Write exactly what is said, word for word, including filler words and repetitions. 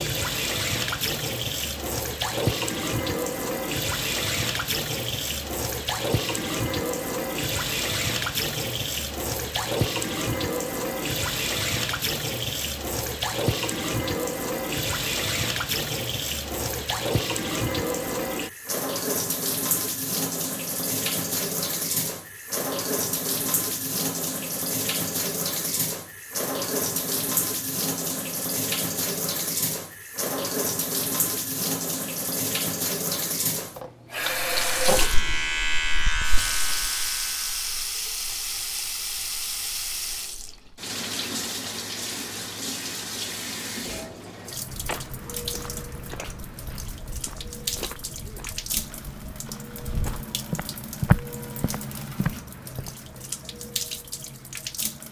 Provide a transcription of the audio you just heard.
(no speech)